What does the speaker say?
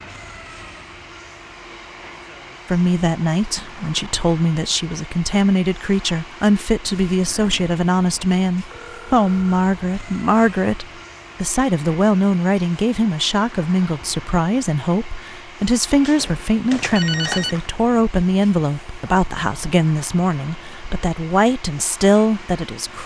For me that night, when she told me that she was a contaminated creature, unfit to be the associate of an honest man. Oh, Margaret, Margaret! The sight of the well-known writing gave him a shock of mingled surprise and hope, and his fingers were faintly tremulous as they tore open the envelope. About the house again this morning, but that white and still, that it is